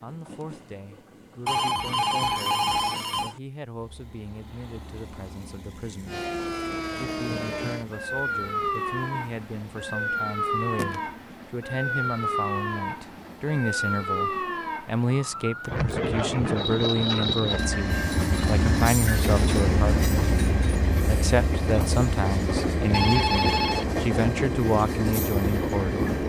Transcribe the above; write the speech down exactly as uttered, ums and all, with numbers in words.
On the fourth day, Ludovico informed her that he had hopes of being admitted to the presence of the prisoner, with the return of a soldier with whom he had been for some time familiar, to attend him on the following night. During this interval, Emily escaped the persecutions of Bertolini and Verezzi by confining herself to her apartment, except that sometimes, in the evening, she ventured to walk in the adjoining corridor.